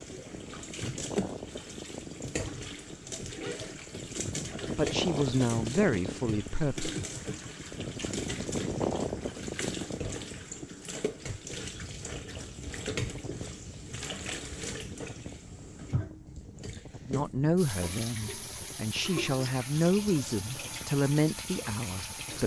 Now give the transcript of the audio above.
But she was now very fully prepped. Not know her then, and she shall have no reason to lament the hour